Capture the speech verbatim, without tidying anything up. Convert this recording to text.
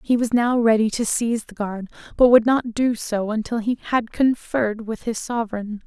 He was now ready to seize the guard, but would not do so until he had conferred with his sovereign.